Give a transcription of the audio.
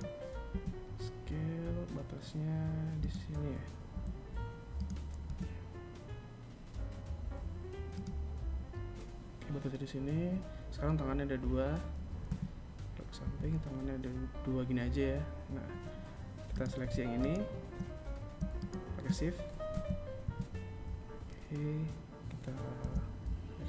Scale batasnya di sini ya. Oke, batasnya di sini. Sekarang tangannya ada 2. Ke samping, tangannya ada 2 gini aja ya. Nah, kita seleksi yang ini pakai shift. Oke, kita